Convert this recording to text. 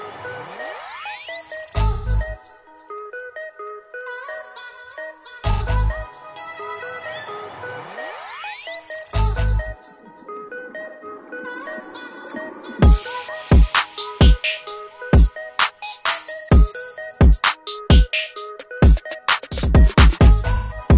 (no speech)